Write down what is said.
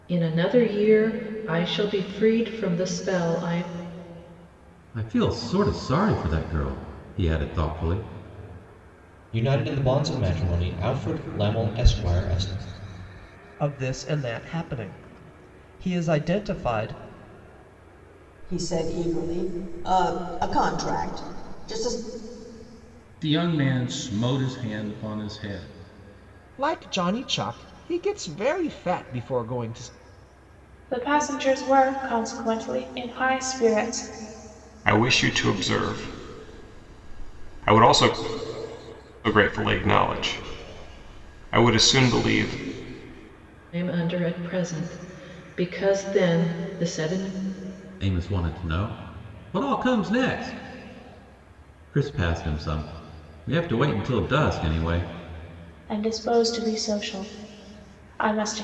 In another year, I shall be freed from the spell I feel sort of sorry for that girl, he added thoughtfully. United in the bonds of matrimony, Alfred Lamel, Esquire, Eston. Of this and that happening. He is identified, he said eagerly. A contract. The young man smote his hand upon his head. Like Johnny Chuck, he gets very fat before going to... The passengers were, consequently, in high spirits. I wish you to observe. I would also gratefully acknowledge. I would as soon believe I am under at present, because then the 7... Amos wanted to know, what all comes next? Chris passed him some. We have to wait until dusk anyway. I'm disposed to be social. I must